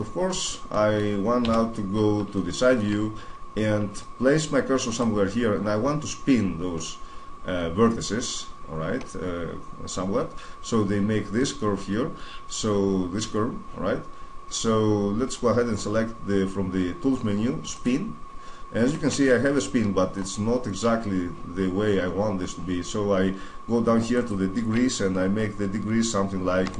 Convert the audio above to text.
Of course, I want now to go to the side view and place my cursor somewhere here, and I want to spin those vertices, alright, somewhat, so they make this curve here, so this curve, alright. So let's go ahead and select from the tools menu, spin. As you can see, I have a spin, but it's not exactly the way I want this to be, so I go down here to the degrees and I make the degrees something like